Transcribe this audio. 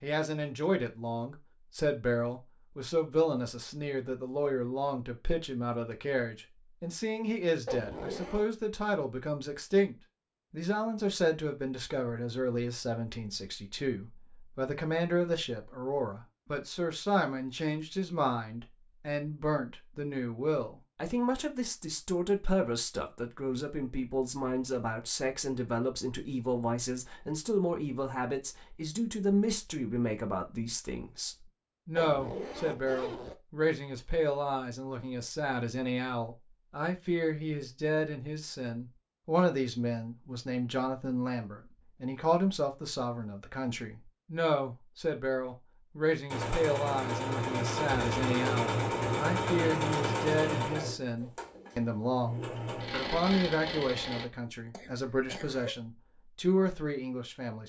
"He hasn't enjoyed it long," said Beryl, with so villainous a sneer that the lawyer longed to pitch him out of the carriage. "And seeing he is dead, I suppose the title becomes extinct." These islands are said to have been discovered as early as 1762 by the commander of the ship Aurora, but Sir Simon changed his mind and burnt the new will. I think much of this distorted perverse stuff that grows up in people's minds about sex and develops into evil vices and still more evil habits is due to the mystery we make about these things. "No," said Beryl, raising his pale eyes and looking as sad as any owl. "I fear he is dead in his sin." One of these men was named Jonathan Lambert, and he called himself the sovereign of the country. "No," said Beryl, raising his pale eyes and looking as sad as any owl. "I fear he is dead in his sin." And them long. But upon the evacuation of the country as a British possession, 2 or 3 English families